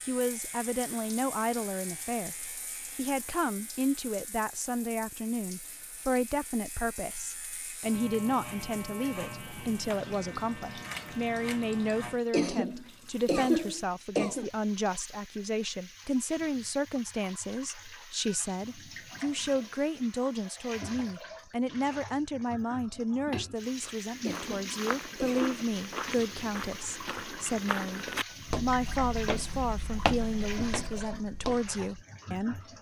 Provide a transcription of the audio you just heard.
He was evidently no idler in the fair. He had come into it that Sunday afternoon for a definite purpose, and he did not intend to leave it until it was accomplished. Mary made no further attempt to defend herself against the unjust accusation. "Considering the circumstances," she said, "you showed great indulgence towards me, and it never entered my mind to nourish the least resentment towards you." "Believe me, good Countess," said Mary, "my father was far from feeling the least resentment towards you, and